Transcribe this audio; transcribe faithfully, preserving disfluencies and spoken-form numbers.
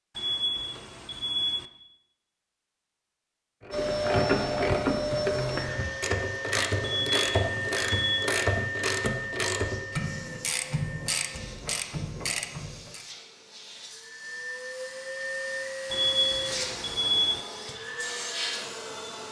(no speech)